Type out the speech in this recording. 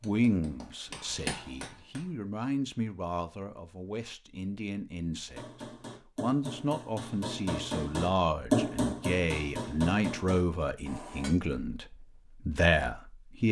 "Wings," said he. "He reminds me rather of a West Indian insect. One does not often see so large and gay a night rover in England. There," he